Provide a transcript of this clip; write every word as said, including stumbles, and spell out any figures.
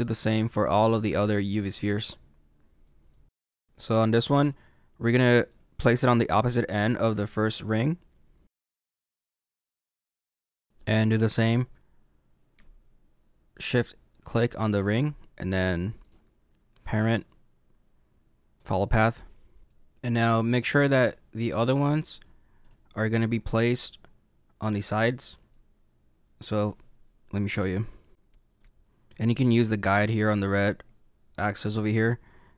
Do the same for all of the other U V spheres. So on this one, we're gonna place it on the opposite end of the first ring and do the same. Shift click on the ring and then parent, follow path. And now make sure that the other ones are going to be placed on the sides. So let me show you. And you can use the guide here on the red axis over here